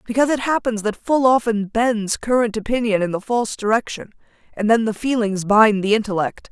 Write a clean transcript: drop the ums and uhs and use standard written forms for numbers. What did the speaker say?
because it happens that full often bends current opinion in the false direction, and then the feelings bind the intellect,